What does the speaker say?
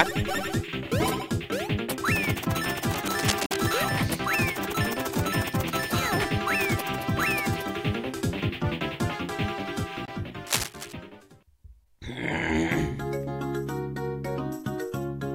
(no speech)